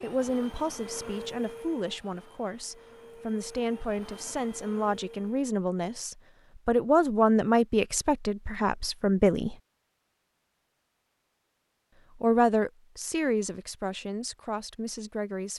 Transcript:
It was an impulsive speech, and a foolish one, of course, from the standpoint of sense and logic and reasonableness, but it was one that might be expected, perhaps, from Billy. Or rather, series of expressions crossed Mrs. Greggory's